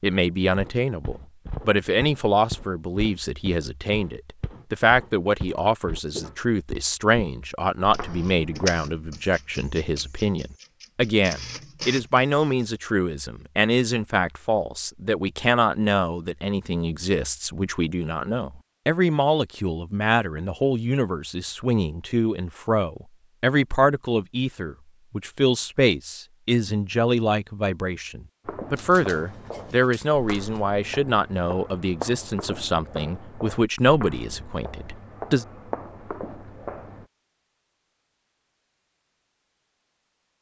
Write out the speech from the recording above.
It may be unattainable, but if any philosopher believes that he has attained it, the fact that what he offers as the truth is strange ought not to be made a ground of objection to his opinion. Again, it is by no means a truism, and is in fact false, that we cannot know that anything exists which we do not know. Every molecule of matter in the whole universe is swinging to and fro. Every particle of ether which fills space is in jelly-like vibration. But further, there is no reason why I should not know of the existence of something with which nobody is acquainted.